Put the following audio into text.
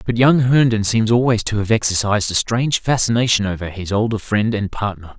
But young Herndon seems always to have exercised a strange fascination over his older friend and partner.